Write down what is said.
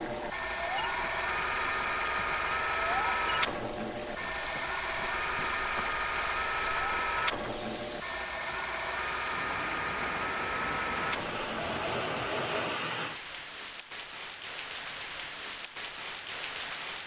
(no speech)